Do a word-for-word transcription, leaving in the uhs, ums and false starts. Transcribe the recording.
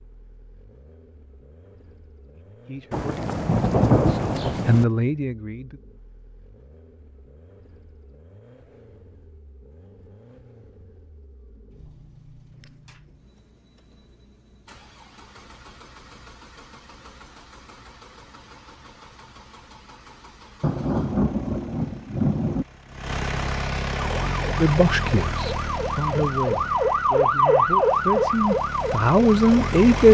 And the lady agreed. The Bashkirs on the way, where he had built thirteen thousand acres.